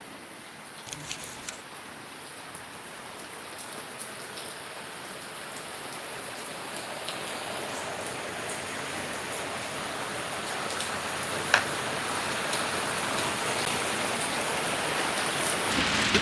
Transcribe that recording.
(no speech)